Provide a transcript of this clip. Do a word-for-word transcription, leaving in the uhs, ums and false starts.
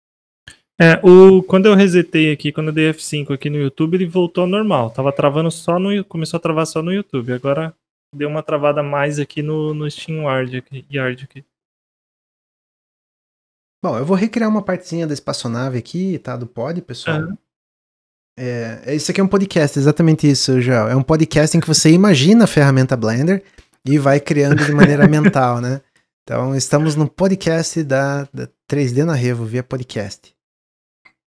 É, o, quando eu resetei aqui, quando eu dei F cinco aqui no YouTube, ele voltou ao normal. Tava travando só no... Começou a travar só no YouTube. Agora deu uma travada mais aqui no, no SteamYard aqui, Yard aqui. Bom, eu vou recriar uma partezinha da espaçonave aqui, tá? Do pod, pessoal. Uhum. É, isso aqui é um podcast, exatamente isso, já. É um podcast em que você imagina a ferramenta Blender e vai criando de maneira mental, né? Então, estamos no podcast da, da três D na Revo, via podcast.